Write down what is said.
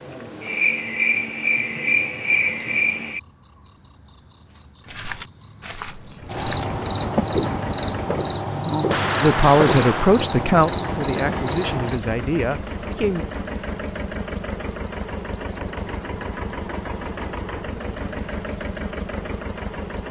The Powers had approached the Count for the acquisition of his idea.